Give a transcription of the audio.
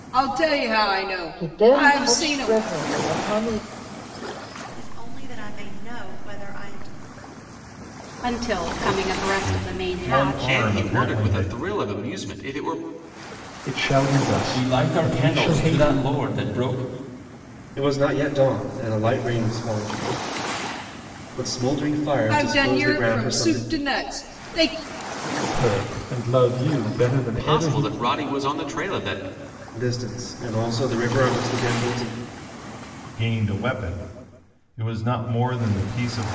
I'll tell you how I know. I've seen him. It's only that I may know whether until coming abreast of the main hatch. And he wondered with a thrill of amusement if it were... It shall be thus. We light our candles to that Lord that broke... It was not yet dawn, and a light rain was falling. With smoldering fires I've done Europe from soup to nuts. They... and love you better than possible that Roddy was on the trail of that distance, and also the river on which the Gambits gained a weapon. It was not more than the piece of